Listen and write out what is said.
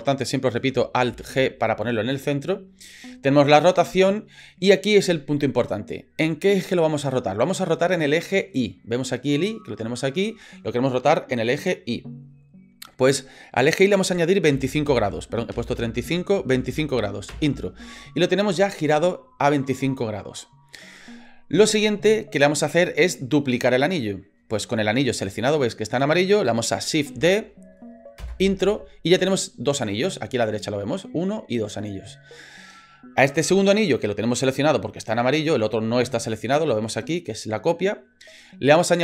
importante, siempre os repito, Alt-G para ponerlo en el centro. Tenemos la rotación y aquí es el punto importante. ¿En qué eje lo vamos a rotar? Lo vamos a rotar en el eje Y. Vemos aquí el Y, que lo tenemos aquí, lo queremos rotar en el eje Y. Pues al eje Y le vamos a añadir 25 grados, perdón, he puesto 35, 25 grados, intro. Y lo tenemos ya girado a 25 grados. Lo siguiente que le vamos a hacer es duplicar el anillo. Pues con el anillo seleccionado, ves que está en amarillo, le damos a Shift-D, intro, y ya tenemos dos anillos. Aquí a la derecha lo vemos, 1 y 2 anillos. A este segundo anillo, que lo tenemos seleccionado porque está en amarillo, el otro no está seleccionado, lo vemos aquí, que es la copia, le vamos a añadir